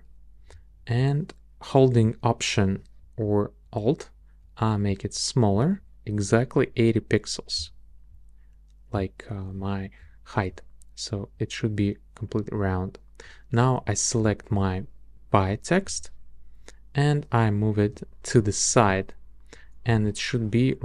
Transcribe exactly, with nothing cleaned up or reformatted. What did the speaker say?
and holding Option or Alt, I make it smaller, exactly eighty pixels, like uh, my height. So it should be completely round. Now I select my by text and I move it to the side, and it should be